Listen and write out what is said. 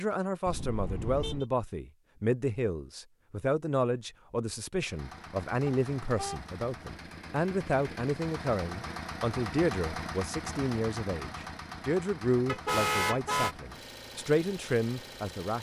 Deirdre and her foster mother dwelt in the bothy, mid the hills, without the knowledge or the suspicion of any living person about them, and without anything occurring until Deirdre was 16 years of age. Deirdre grew like the white sapling, straight and trim as the rash